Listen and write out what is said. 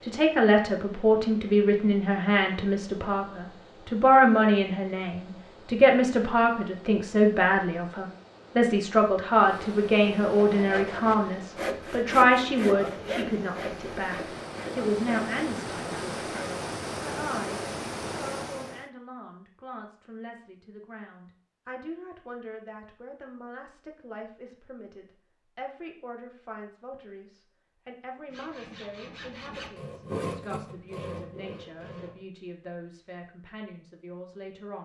to take a letter purporting to be written in her hand to Mr. Parker, to borrow money in her name, to get Mr. Parker to think so badly of her. Leslie struggled hard to regain her ordinary calmness, but try as she would, she could not get it back. It was now Annie's time to explode. Her eyes, startled and alarmed, glanced from Leslie to the ground. I do not wonder that where the monastic life is permitted, every order finds votaries, and every monastery inhabitants. We'll discuss the beauties of nature and the beauty of those fair companions of yours later on.